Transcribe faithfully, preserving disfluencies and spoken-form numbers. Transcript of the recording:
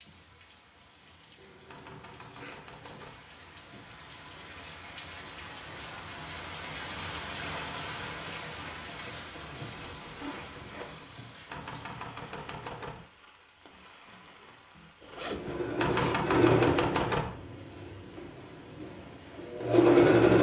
(no speech)